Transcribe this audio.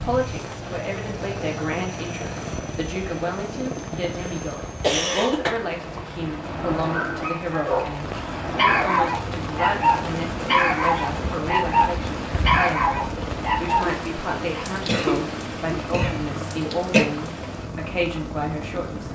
Politics were evidently their grand interest. The Duke of Wellington, their demigod. All that related to him belonged to the heroic age. It was almost begrudged a necessary leisure for relaxation and playing, which might be partly accounted for by the awkwardness in all things occasioned by her shortness